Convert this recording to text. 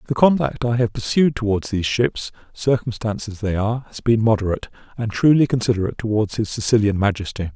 The conduct I have pursued towards these ships, circumstanced as they are, has been moderate, and truly considerate towards his Sicilian Majesty.